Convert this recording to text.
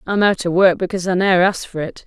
I'm out of work because I ne'er asked for it.